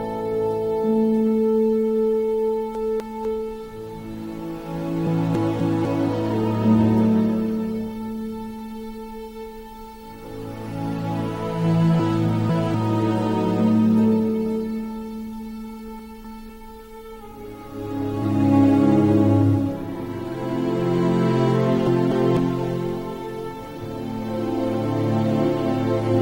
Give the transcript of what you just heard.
(no speech)